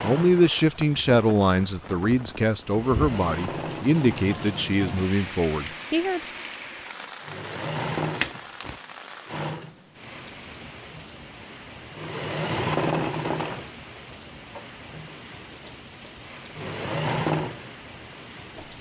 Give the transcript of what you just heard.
Only the shifting shadow lines that the reeds cast over her body indicate that she is moving forward. He hurts.